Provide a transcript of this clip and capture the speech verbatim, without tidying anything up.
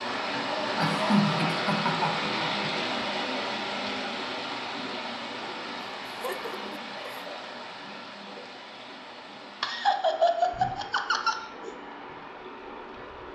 (no speech)